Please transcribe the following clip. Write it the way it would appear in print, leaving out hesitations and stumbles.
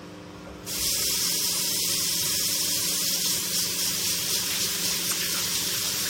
(no speech)